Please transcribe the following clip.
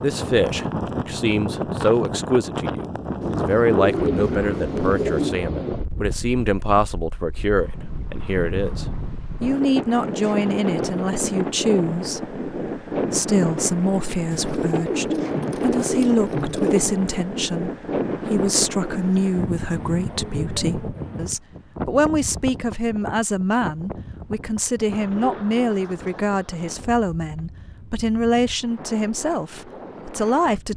This fish, which seems so exquisite to you, is very likely no better than perch or salmon, but it seemed impossible to procure it, and here it is. You need not join in it unless you choose. Still, some more fears were urged, and as he looked with this intention, he was struck anew with her great beauty. But when we speak of him as a man, we consider him not merely with regard to his fellow men, but in relation to himself. It's a life to